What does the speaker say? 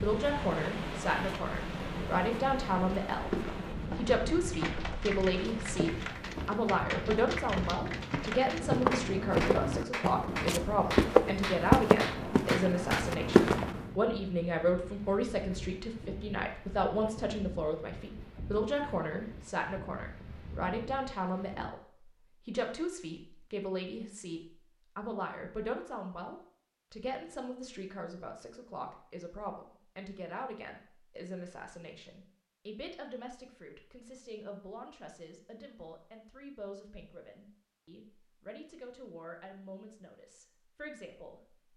Little John Horner sat in the corner, riding downtown on the L. He jumped to his feet, gave a lady his seat. I'm a liar, but don't it sound well? To get in some of the streetcars about 6 o'clock is a problem, and to get out again is an assassination. One evening I rode from 42nd Street to 59th without once touching the floor with my feet. Little John Horner sat in a corner, riding downtown on the L. He jumped to his feet, gave a lady his seat. I'm a liar, but don't it sound well? To get in some of the streetcars about 6 o'clock is a problem, and to get out again is an assassination. A bit of domestic fruit consisting of blonde tresses, a dimple, and 3 bows of pink ribbon. Ready to go to war at a moment's notice. For example,